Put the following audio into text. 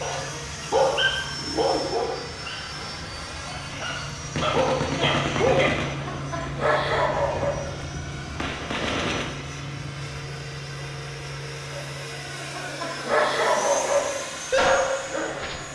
(no speech)